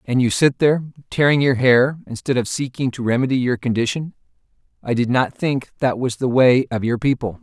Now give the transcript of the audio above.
and you sit there, tearing your hair instead of seeking to remedy your condition? I did not think that was the way of your people.